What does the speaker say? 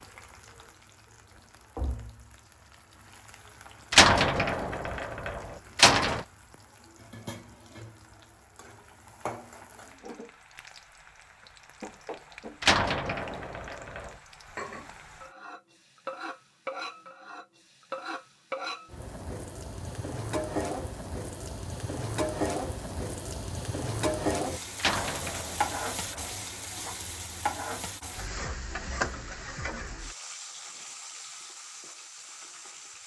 (no speech)